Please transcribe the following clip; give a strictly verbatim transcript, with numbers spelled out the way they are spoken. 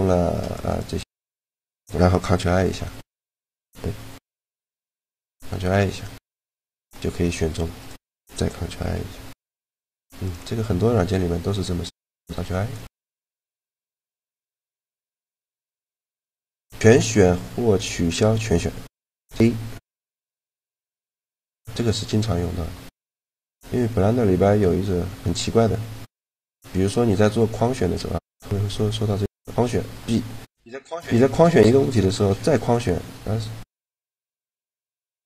了呃这些，然后 Ctrl I 一下，对 ，Ctrl I 一下就可以选中，再 Ctrl I 一下。嗯，这个很多软件里面都是这么 Ctrl I。全选或取消全选 A， 这个是经常用的，因为 Blender 里边有一个很奇怪的，比如说你在做框选的时候啊，会说说到这个框选 B， 你在框选一个物体的时候再框选，但是